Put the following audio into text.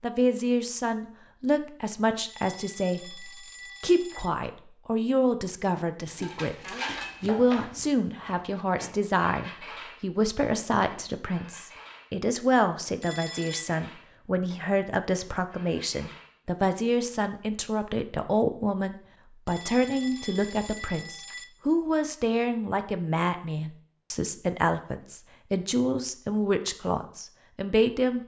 The vizier's son looked as much as to say, "Keep quiet, or you'll discover the secret. You will soon have your heart's desire." He whispered aside to the prince. "It is well," said the vizier's son, when he heard of this proclamation. The vizier's son interrupted the old woman by turning to look at the prince, who was staring like a madman at horses and elephants, and jewels and rich cloths, and bade them